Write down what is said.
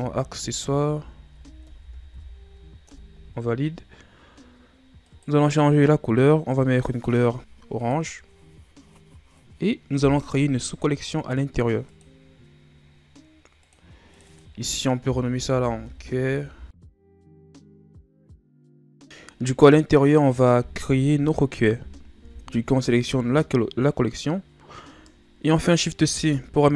Accessoires. On valide. Nous allons changer la couleur. On va mettre une couleur orange. Et nous allons créer une sous-collection à l'intérieur. Ici, on peut renommer ça là en cœur. Du coup, à l'intérieur, on va créer notre cuir. Du coup, on sélectionne la collection. Et on fait un Shift C pour